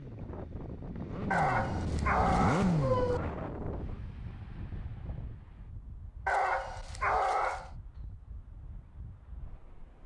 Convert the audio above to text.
(no speech)